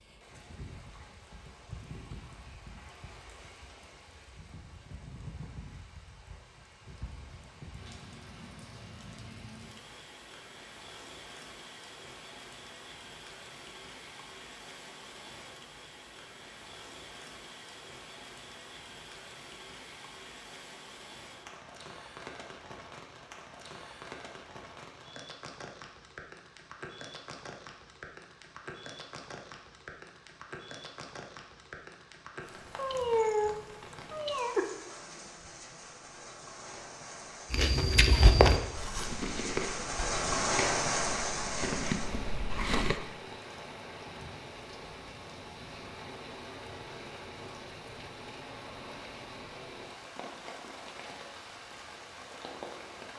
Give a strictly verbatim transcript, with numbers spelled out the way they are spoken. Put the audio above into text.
(no speech)